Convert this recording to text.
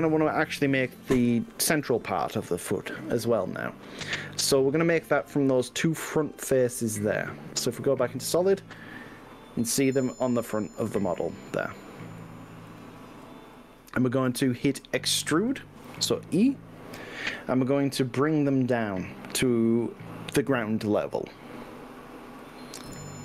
I want to actually make the central part of the foot as well now. So we're going to make that from those two front faces there. So if we go back into solid and see them on the front of the model there. And we're going to hit extrude, so E, and we're going to bring them down to the ground level.